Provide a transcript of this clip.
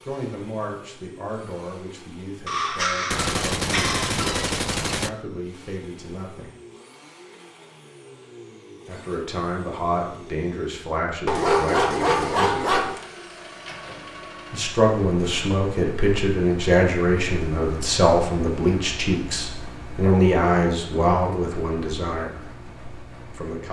Going to march, the Ardor, which the youth had rapidly faded to nothing. After a time, the hot, dangerous flashes of lightning were the struggle in the smoke had a pitch of an exaggeration of itself in the bleached cheeks and in the eyes wild with one desire. From the